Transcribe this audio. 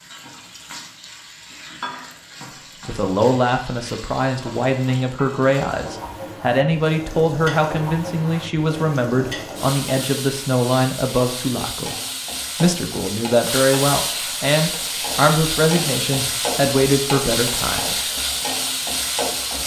With a low laugh and a surprised widening of her gray eyes, had anybody told her how convincingly she was remembered on the edge of the snow line above Sulaco? Mr. Gould knew that very well, and, armed with resignation, had waited for better times.